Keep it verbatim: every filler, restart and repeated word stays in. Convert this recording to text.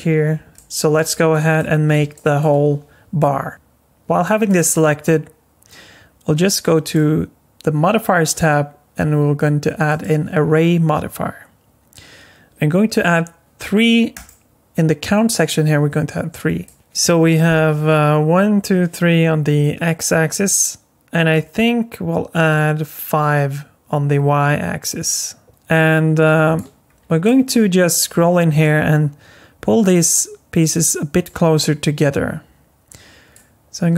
here. So let's go ahead and make the whole bar. While having this selected, we'll just go to the modifiers tab and we're going to add an array modifier. I'm going to add three in the count section here. We're going to add three. So we have uh, one, two, three on the x-axis, and I think we'll add five on the y-axis. And uh, we're going to just scroll in here and pull these pieces a bit closer together. So I'm